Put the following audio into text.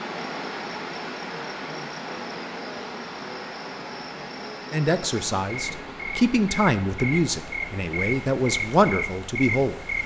and exercised, keeping time with the music in a way that was wonderful to behold.